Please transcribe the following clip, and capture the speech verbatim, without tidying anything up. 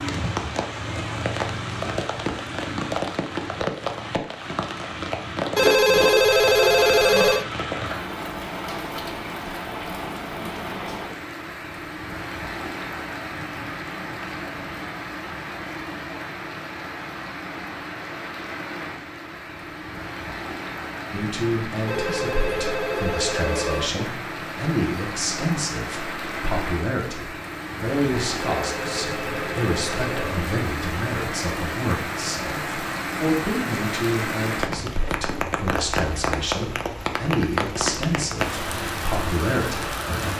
To anticipate for this translation and the extensive popularity, various causes, irrespective of any demerits of the work itself, forbid me to anticipate for this translation and the extensive popularity of